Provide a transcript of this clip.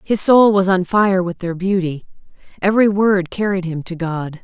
His soul was on fire with their beauty. Every word carried him to God.